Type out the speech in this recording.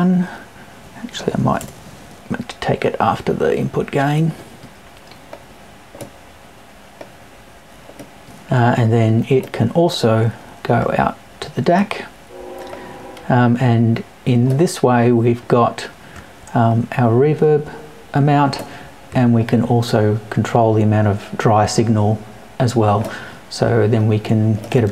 Actually, I might take it after the input gain. And then it can also go out to the DAC. And in this way we've got our reverb amount, and we can also control the amount of dry signal as well. So then we can get a